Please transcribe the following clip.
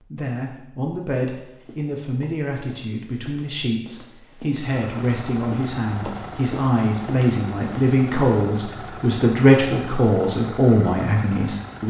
There, on the bed, in the familiar attitude between the sheets, his head resting on his hand, his eyes blazing like living coals, was the dreadful cause of all my agonies.